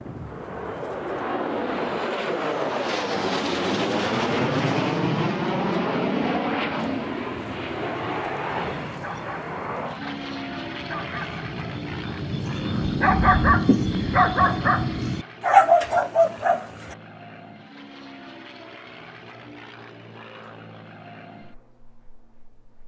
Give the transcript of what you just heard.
(no speech)